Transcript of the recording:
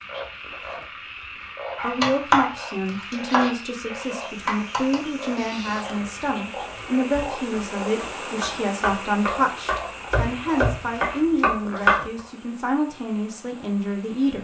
A real connection continues to subsist between the food which a man has in his stomach and the refuse of it which he has left untouched, and hence by injuring the refuse you can simultaneously injure the eater.